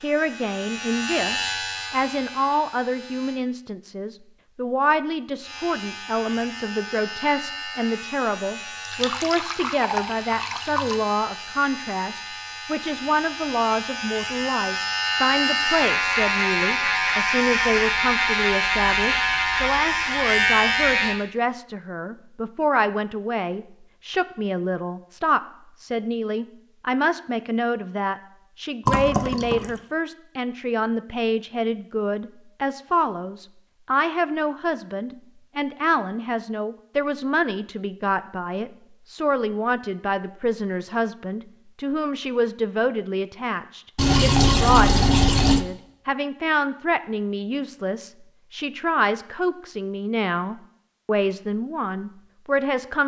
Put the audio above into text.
Here again, in this, as in all other human instances, the widely discordant elements of the grotesque and the terrible were forced together by that subtle law of contrast, which is one of the laws of mortal life. "Find the place," said Muley, as soon as they were comfortably established. The last words I heard him address to her, before I went away, shook me a little. "Stop," said Neelie. "I must make a note of that." She gravely made her first entry on the page headed "Good," as follows: "I have no husband, and Alan has no—" There was money to be got by it, sorely wanted by the prisoner's husband, to whom she was devotedly attached. It's fraud. Having found threatening me useless, she tries coaxing me now, ways than one, for it has come